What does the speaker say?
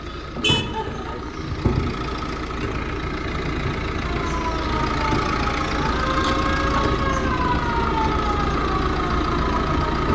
(no speech)